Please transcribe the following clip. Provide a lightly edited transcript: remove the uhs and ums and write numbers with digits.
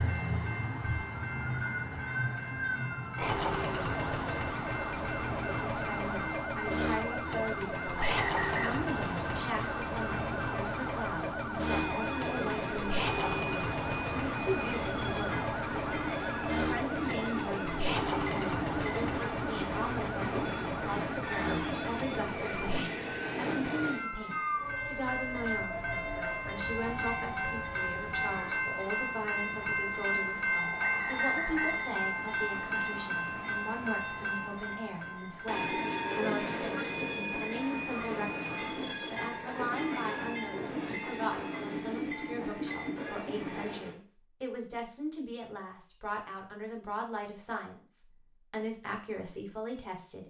Destined to be at last brought out under the broad light of science, and its accuracy fully tested